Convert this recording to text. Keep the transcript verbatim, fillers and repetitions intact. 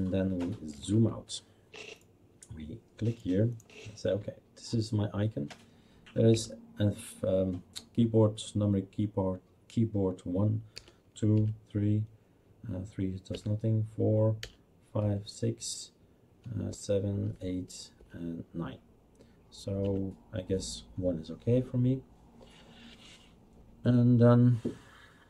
and then we zoom out. We click here and say, okay, this is my icon. There is a um, keyboard, numeric keyboard, keyboard one, two, three, uh, three does nothing, four, five, six, uh, seven, eight, and nine. So I guess one is okay for me. And then